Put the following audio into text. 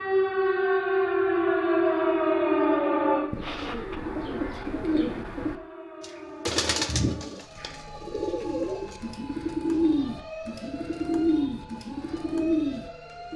(no speech)